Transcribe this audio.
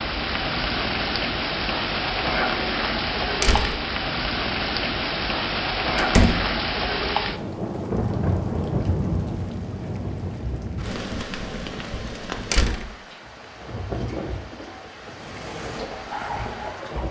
(no speech)